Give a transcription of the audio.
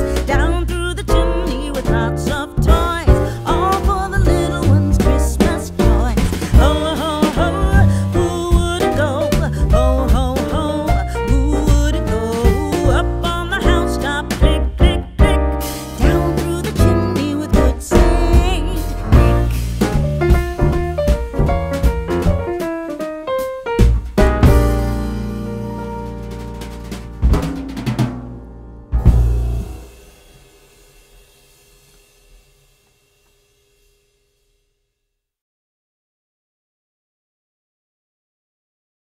down through the chimney with lots of toys, all for the little ones' Christmas joys. Ho, ho, ho, who would it go? Ho, ho, ho, who would it go? Up on the housetop, click, click, click, down through the chimney with good Saint Nick.